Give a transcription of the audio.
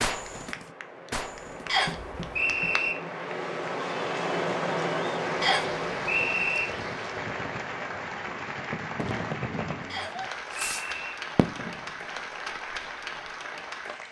(no speech)